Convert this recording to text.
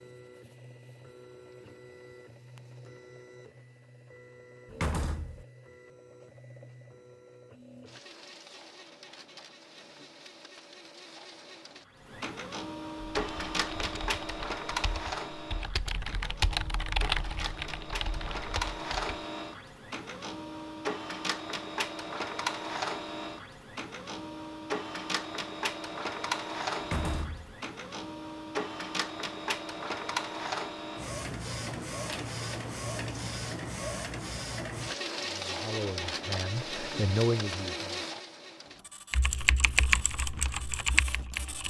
And knowing that